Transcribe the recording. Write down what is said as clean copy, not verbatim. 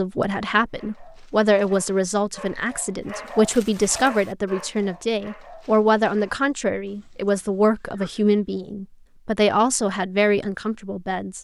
of what had happened, whether it was the result of an accident, which would be discovered at the return of day, or whether, on the contrary, it was the work of a human being. But they also had very uncomfortable beds.